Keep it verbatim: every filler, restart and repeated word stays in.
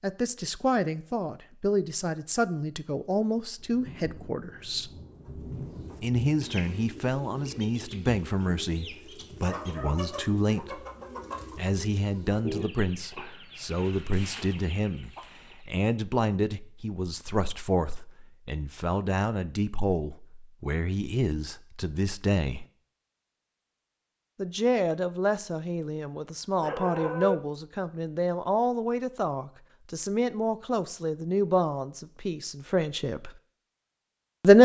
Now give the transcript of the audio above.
At this disquieting thought, Billy decided suddenly to go almost to headquarters. In his turn, he fell on his knees to beg for mercy, but it was too late. As he had done to the prince, so the prince did to him, and blinded, he was thrust forth, and fell down a deep hole, where he is to this day. The Jed of Lesser Helium with a small party of nobles accompanied them all the way to Thark to cement more closely the new bonds of peace and friendship. The